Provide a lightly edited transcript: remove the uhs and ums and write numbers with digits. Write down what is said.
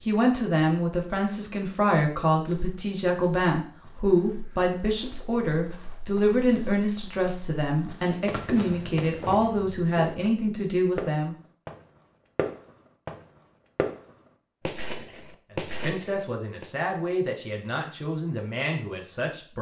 He went to them with a Franciscan friar called Le Petit Jacobin, who, by the bishop's order, delivered an earnest address to them and excommunicated all those who had anything to do with them. And the princess was in a sad way that she had not chosen the man who had such